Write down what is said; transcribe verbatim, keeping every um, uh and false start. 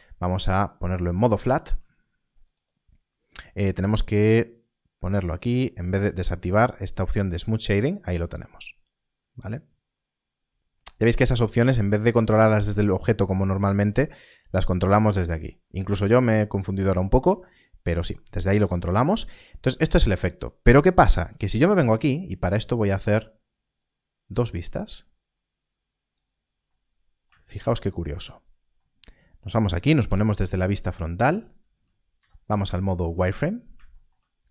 Vamos a ponerlo en modo flat. Eh, tenemos que ponerlo aquí, en vez de desactivar esta opción de Smooth Shading, ahí lo tenemos, ¿vale? Ya veis que esas opciones, en vez de controlarlas desde el objeto como normalmente, las controlamos desde aquí. Incluso yo me he confundido ahora un poco, pero sí, desde ahí lo controlamos. Entonces, esto es el efecto. Pero ¿qué pasa? Que si yo me vengo aquí, y para esto voy a hacer dos vistas. Fijaos qué curioso. Nos vamos aquí, nos ponemos desde la vista frontal. Vamos al modo wireframe.